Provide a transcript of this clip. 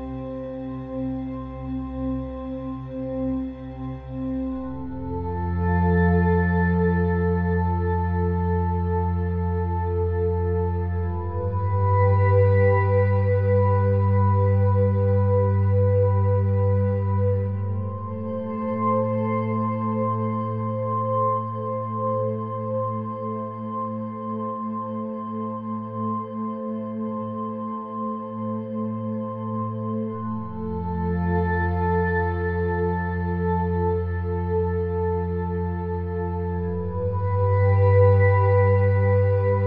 (no speech)